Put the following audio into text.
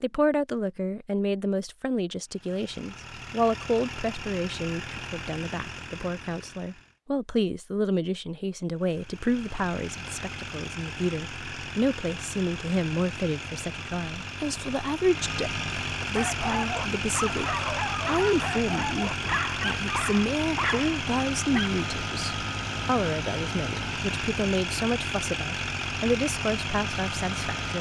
They poured out the liquor and made the most friendly gesticulations, while a cold perspiration trickled down the back of the poor counselor. Well pleased, the little magician hastened away to prove the powers of the spectacles in the theater, no place seeming to him more fitted for such a trial. As for the average deck, this part of the Pacific, I inform you that it's a mere 4,000 meters. All arrived at this note, which people made so much fuss about, and the discourse passed off satisfactorily.